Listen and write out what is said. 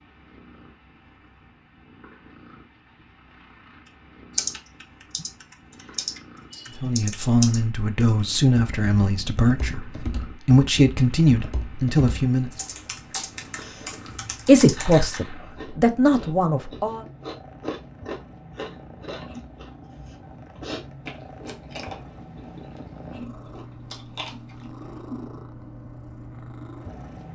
Tony had fallen into a doze soon after Emily's departure, in which she had continued until a few minutes. Is it possible that not one of all...